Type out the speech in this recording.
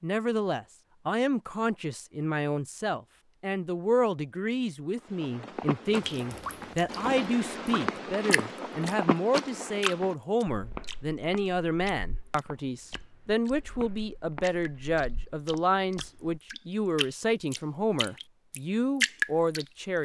Nevertheless, I am conscious in my own self, and the world agrees with me in thinking that I do speak better and have more to say about Homer than any other man. Socrates, then which will be a better judge of the lines which you were reciting from Homer, you or the chariot?